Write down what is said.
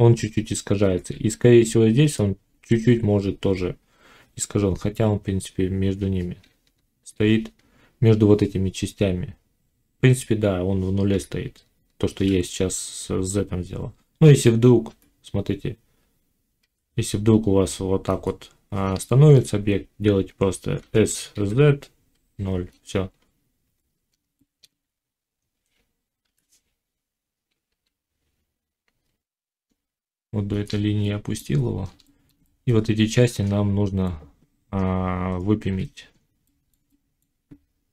он чуть-чуть искажается. И скорее всего здесь он чуть-чуть может тоже искажен, хотя он в принципе между ними стоит, между вот этими частями. В принципе, да, он в нуле стоит. То, что я сейчас с Z сделал. Ну, если вдруг, смотрите, если вдруг у вас вот так вот становится объект, делайте просто SZ 0, все. Вот до этой линии я опустил его. И вот эти части нам нужно выпрямить.